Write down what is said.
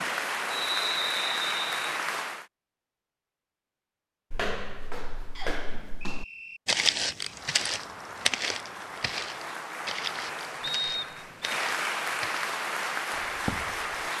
(no speech)